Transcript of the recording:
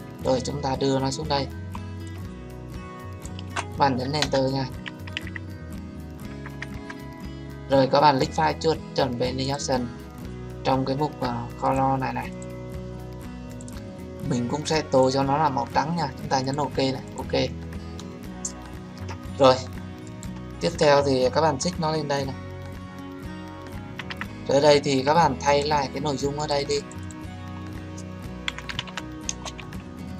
Rồi chúng ta đưa nó xuống đây và nhấn Enter nha. Rồi các bạn click file chuột chọn Bending Option trong cái mục color này. Mình cũng sẽ tô cho nó là màu trắng nha. Chúng ta nhấn OK này, OK. Rồi tiếp theo thì các bạn xích nó lên đây này. Tới đây thì các bạn thay lại cái nội dung ở đây đi.